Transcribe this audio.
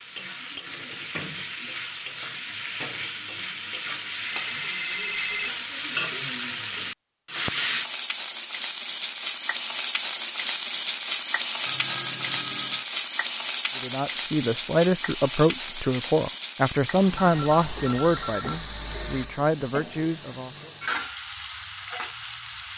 We did not see the slightest approach to a quarrel. After some time lost in word-fighting, we tried the virtues of all sorts.